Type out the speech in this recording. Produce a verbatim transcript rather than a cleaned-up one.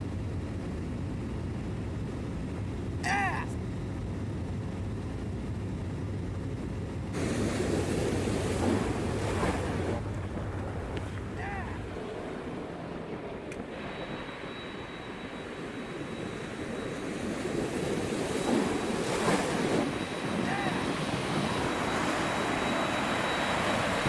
(no speech)